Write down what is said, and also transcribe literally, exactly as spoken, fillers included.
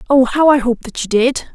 Oh, how I hope that you did.